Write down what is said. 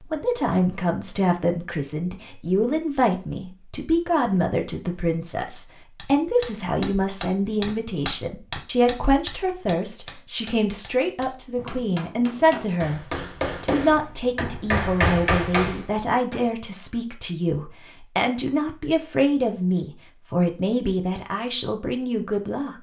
When the time comes to have them christened, you will invite me to be godmother to the princess, and this is how you must send the invitation." When she had quenched her thirst, she came straight up to the queen and said to her: "Do not take it evil, noble lady, that I dare to speak to you, and do not be afraid of me, for it may be that I shall bring you good luck."